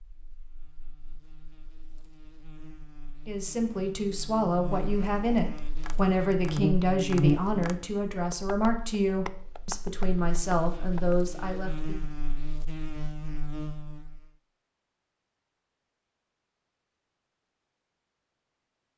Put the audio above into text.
Is simply to swallow what you have in it, whenever the king does you the honor to address a remark to you. Between myself and those I left